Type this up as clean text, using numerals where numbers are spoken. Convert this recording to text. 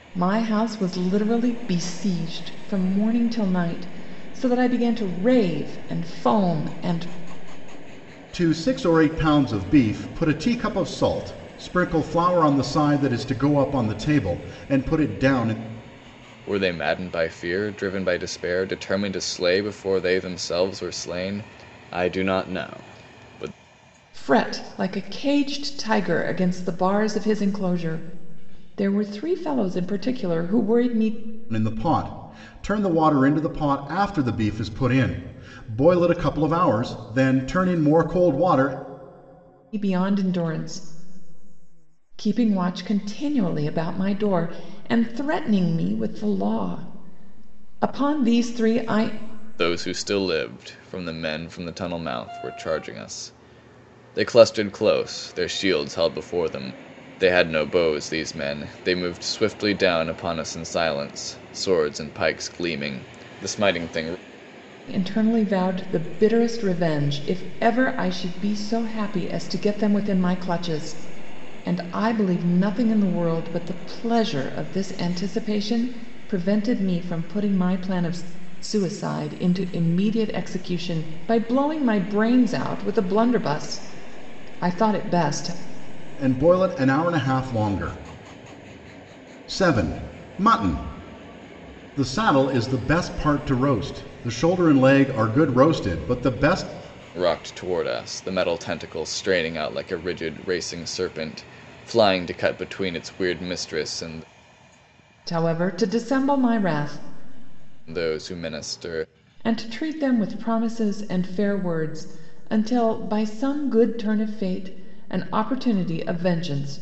My house was literally besieged from morning till night, so that I began to rave and foam and... To 6 or 8 pounds of beef, put a teacup of salt, sprinkle flour on the side that is to go up on the table, and put it down in... Were they maddened by fear, driven by despair, determined to slay before they themselves were slain? I do not know, but... Fret like a caged tiger against the bars of his enclosure. There were 3 fellows in particular who worried me... In the pot. Turn the water into the pot after the beef is put in. Boil it a couple of hours, then turn in more cold water... Beyond endurance. Keeping watch continually about my door, and threatening me with the law. Upon these 3 Those who still lived, from the men from the tunnel mouth, were charging us. They clustered close, their shields held before them. They had no bows, these men. They moved swiftly down upon us in silence, swords and pikes gleaming. The smiting thing... Internally vowed the bitterest revenge if ever I should be so happy as to get them within my clutches. And I believe nothing in the world but the pleasure of this anticipation prevented me from putting my plan of suicide into immediate execution by blowing my brains out with a blunderbuss. I thought it best. And boil it an hour and a half longer. 7. Mutton. The saddle is the best part to roast. The shoulder and leg are good roasted, but the best... Rocked toward us, the metal tentacles straining out like a rigid, racing serpent, flying to cut between its weird mistress and... However, to dissemble my wrath... Those who minister... And to treat them with promises and fair words, until, by some good turn of fate, an opportunity of vengeance